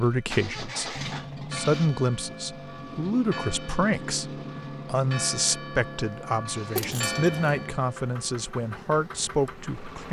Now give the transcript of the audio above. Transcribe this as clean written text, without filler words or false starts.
occasions, sudden glimpses, ludicrous pranks, unsuspected observations, midnight confidences when heart spoke to